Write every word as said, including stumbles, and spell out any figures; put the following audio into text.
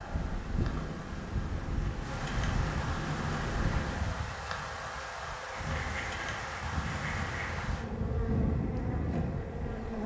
(no speech)